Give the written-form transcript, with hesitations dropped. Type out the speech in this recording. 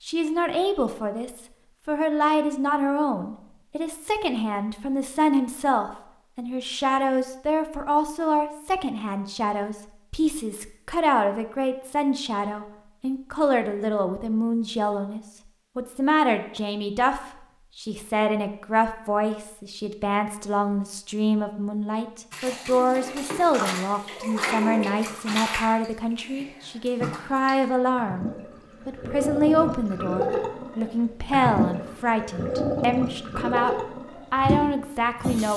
She is not able for this, for her light is not her own. It is second-hand from the sun himself, and her shadows therefore also are second-hand shadows, pieces cut out of the great sun-shadow, and colored a little with the moon's yellowness. "What's the matter, Jamie Duff?" she said in a gruff voice as she advanced along the stream of moonlight. Her doors were seldom locked in the summer nights in that part of the country. She gave a cry of alarm, but presently opened the door, looking pale and frightened. Then she'd come out. "I don't exactly know